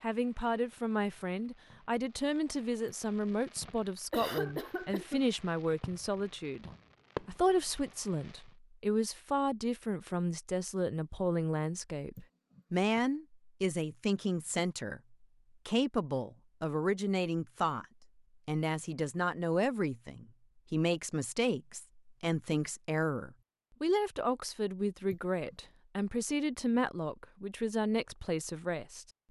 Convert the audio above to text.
Having parted from my friend, I determined to visit some remote spot of Scotland and finish my work in solitude. I thought of Switzerland. It was far different from this desolate and appalling landscape. Man is a thinking center, capable of originating thought, and as he does not know everything, he makes mistakes and thinks error. We left Oxford with regret and proceeded to Matlock, which was our next place of rest.